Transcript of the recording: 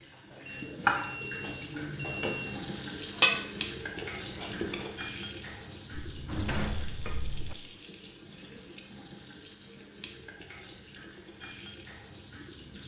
(no speech)